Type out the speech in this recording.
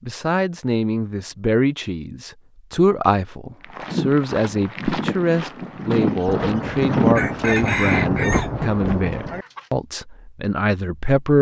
Besides naming this berry cheese, Tour Eiffel serves as a picturesque label and trademark for a brand of Camembert. Salt and either pepper